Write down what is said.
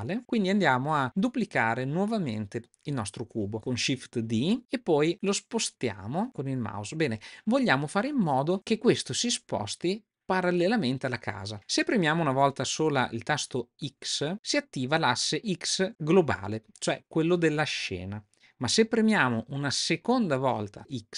Quindi andiamo a duplicare nuovamente il nostro cubo con Shift D e poi lo spostiamo con il mouse. Bene, vogliamo fare in modo che questo si sposti parallelamente alla casa. Se premiamo una volta sola il tasto X, si attiva l'asse X globale, cioè quello della scena. Ma se premiamo una seconda volta X,